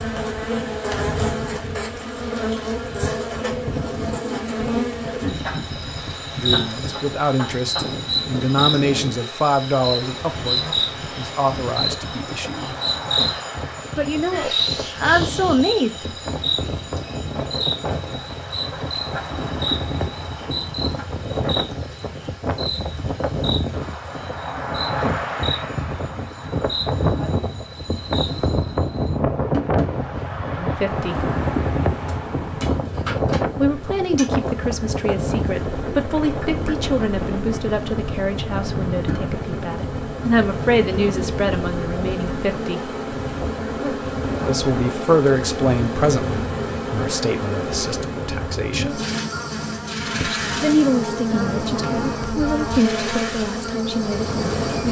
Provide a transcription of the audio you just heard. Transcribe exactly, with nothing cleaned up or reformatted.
Viewings without interest in denominations of five dollars and upward is authorized to be issued. But you know, I'm so neat. fifty. We were planning to keep the Christmas tree a secret, but fully fifty children have been boosted up to the carriage house window to take a peep at it. And I'm afraid the news is spread among the remaining fifty. This will be further explained presently in our statement of the system of taxation. The needle is sticking, Richard. My little finger quit the last time she made it.